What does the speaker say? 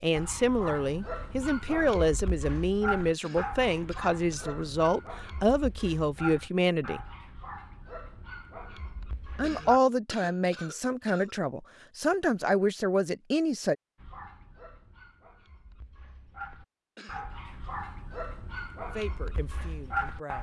And similarly, his imperialism is a mean and miserable thing because it is the result of a keyhole view of humanity. I'm all the time making some kind of trouble. Sometimes I wish there wasn't any such. Vapor and fume and breath.